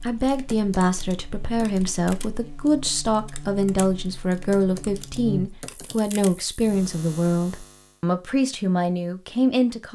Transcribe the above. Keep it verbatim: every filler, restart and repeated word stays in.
I begged the ambassador to prepare himself with a good stock of indulgence for a girl of fifteen who had no experience of the world. A priest whom I knew came in to call